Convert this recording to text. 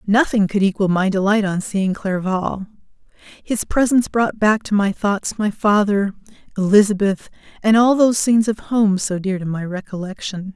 Nothing could equal my delight on seeing Clerval. His presence brought back to my thoughts my father, Elizabeth, and all those scenes of home so dear to my recollection.